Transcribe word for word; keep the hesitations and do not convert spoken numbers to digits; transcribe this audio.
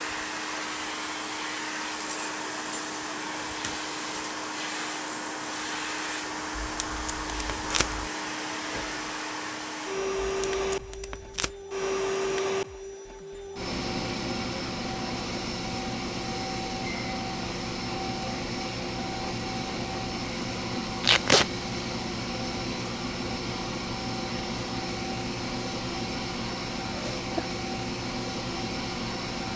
(no speech)